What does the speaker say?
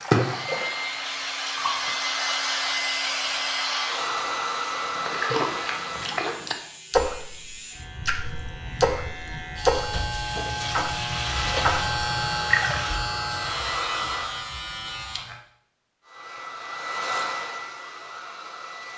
(no speech)